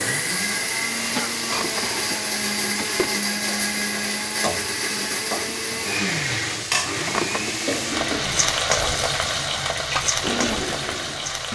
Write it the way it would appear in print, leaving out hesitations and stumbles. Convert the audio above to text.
(no speech)